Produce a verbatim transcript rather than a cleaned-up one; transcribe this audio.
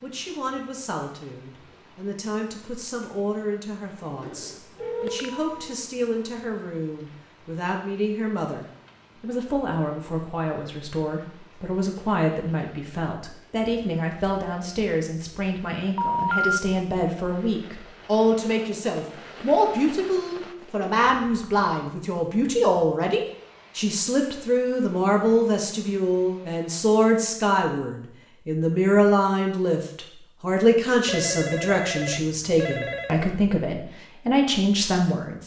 What she wanted was solitude, and the time to put some order into her thoughts, and she hoped to steal into her room without meeting her mother. It was a full hour before quiet was restored, but it was a quiet that might be felt. That evening I fell downstairs and sprained my ankle and had to stay in bed for a week. All to make yourself more beautiful for a man who's blind with your beauty already? She slipped through the marble vestibule and soared skyward in the mirror-lined lift, hardly conscious of the direction she was taking. I could think of it, and I changed some words.